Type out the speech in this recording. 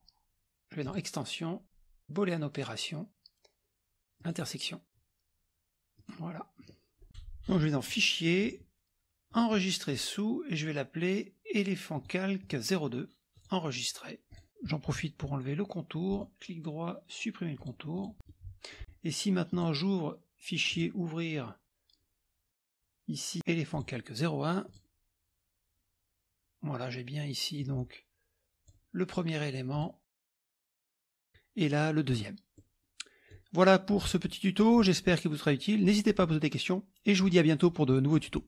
Je vais dans Extension, Boolean opération, intersection. Voilà. Donc je vais dans Fichier, Enregistrer sous, et je vais l'appeler éléphant calque 02, enregistrer. J'en profite pour enlever le contour, clic droit, supprimer le contour. Et si maintenant j'ouvre Fichier, Ouvrir, ici éléphant calque 01, voilà, j'ai bien ici donc le premier élément, et là le deuxième. Voilà pour ce petit tuto, j'espère qu'il vous sera utile. N'hésitez pas à poser des questions, et je vous dis à bientôt pour de nouveaux tutos.